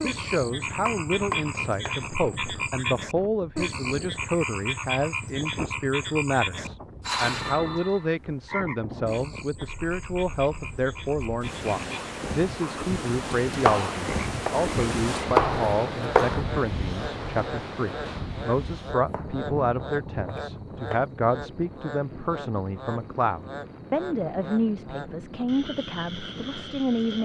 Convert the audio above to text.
This shows how little insight the Pope and the whole of his religious coterie has into spiritual matters, and how little they concern themselves with the spiritual health of their forlorn flock. This is Hebrew phraseology, also used by Paul in 2 Corinthians chapter 3. Moses brought the people out of their tents to have God speak to them personally from a cloud. A vendor of newspapers came to the cab thrusting an evening